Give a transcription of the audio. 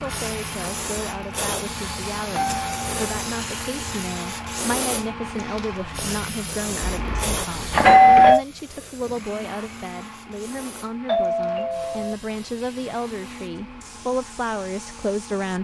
Fairy tales grow out of that which is reality. Were that not the case, you know, my magnificent elderbush could not have grown out of the teapot. And then she took the little boy out of bed, laid him on her bosom, and the branches of the elder tree, full of flowers, closed around